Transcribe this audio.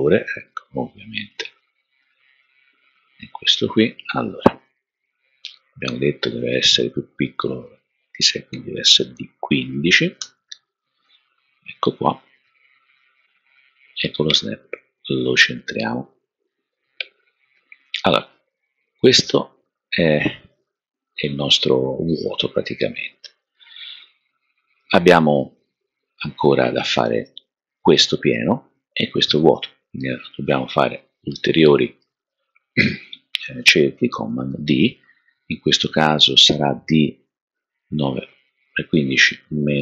ecco, ovviamente è questo qui. Allora abbiamo detto deve essere più piccolo di 6, quindi deve essere di 15. Ecco qua, ecco lo snap, lo centriamo. Allora questo è il nostro vuoto praticamente. Abbiamo ancora da fare questo pieno e questo vuoto, quindi dobbiamo fare ulteriori cerchi, Command D, in questo caso sarà di 9 per 15 meno